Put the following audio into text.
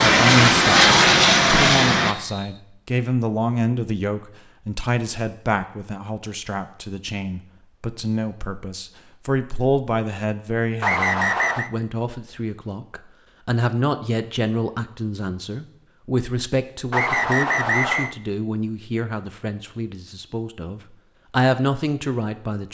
The onion stopped, put him on the cot side, gave him the long end of the yoke, and tied his head back with a halter strap to the chain, but to no purpose, for he pulled by the head very heavily. It went off at 3 o'clock, and have not yet General Acton's answer, with respect to what the court would wish you to do when you hear how the French fleet is disposed of. I have nothing to write by the